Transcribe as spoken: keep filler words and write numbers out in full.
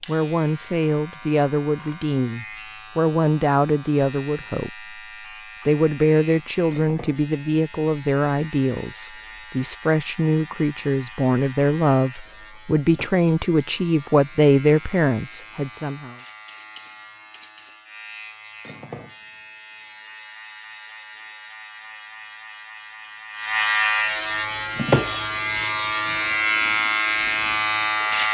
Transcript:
Where one failed, the other would redeem. Where one doubted, the other would hope. They would bear their children to be the vehicle of their ideals. These fresh new creatures, born of their love, would be trained to achieve what they, their parents, had somehow.